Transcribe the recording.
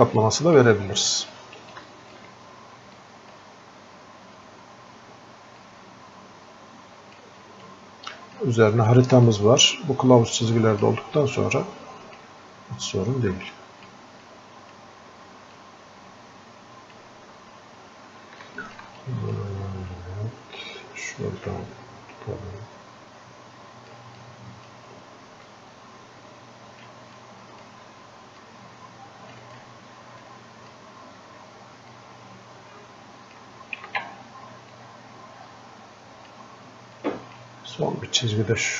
hesaplaması da verebiliriz. Üzerine haritamız var. Bu kılavuz çizgileri olduktan sonra hiç sorun değil. Şuradan tutalım. Son bir çizgi de